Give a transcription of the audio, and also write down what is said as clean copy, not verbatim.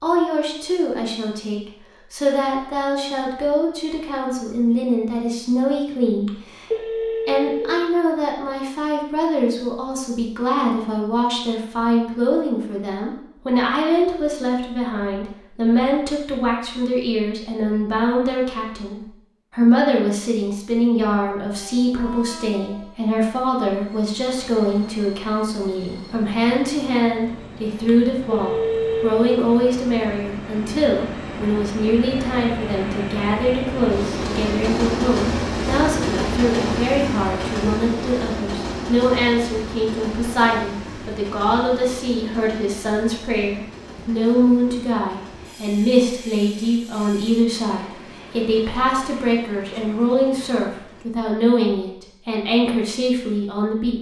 All yours too I shall take, so that thou shalt go to the council in linen that is snowy clean. And I know that my 5 brothers will also be glad if I wash their fine clothing for them." When the island was left behind, the men took the wax from their ears and unbound their captain. Her mother was sitting spinning yarn of sea-purple stain, and her father was just going to a council meeting. From hand to hand they threw the ball, growing always the merrier, until, when it was nearly time for them to gather the clothes together into a home, Nausicaa threw it very hard to one of the others. No answer came from Poseidon, but the god of the sea heard his son's prayer. No moon to guide, and mist lay deep on either side. Yet they passed the breakers and rolling surf without knowing it, and anchored safely on the beach.